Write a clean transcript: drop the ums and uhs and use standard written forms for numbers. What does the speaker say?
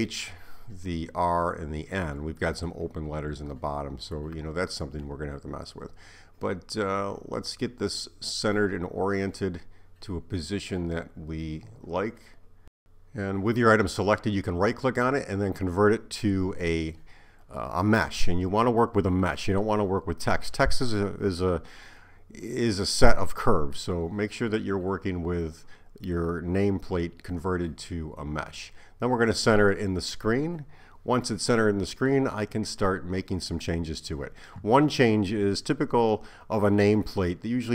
H, the R, and the N. We've got some open letters in the bottom, so you know that's something we're going to have to mess with. But let's get this centered and oriented to a position that we like. And with your item selected, you can right-click on it and then convert it to a mesh. And you want to work with a mesh. You don't want to work with text. Text is a set of curves, so make sure that you're working with your nameplate converted to a mesh. Then we're going to center it in the screen. Once it's centered in the screen, I can start making some changes to it. One change is typical of a nameplate. Usually